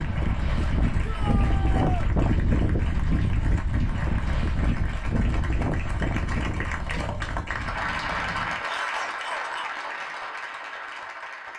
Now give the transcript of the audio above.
(no speech)